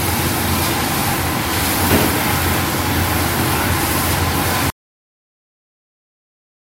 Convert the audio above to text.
(no speech)